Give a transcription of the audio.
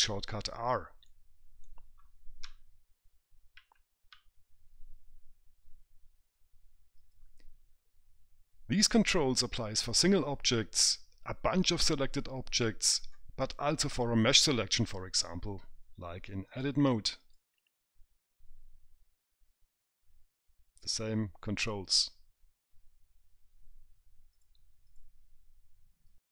shortcut R. These controls applies for single objects, a bunch of selected objects, but also for a mesh selection, for example, like in edit mode. The same controls.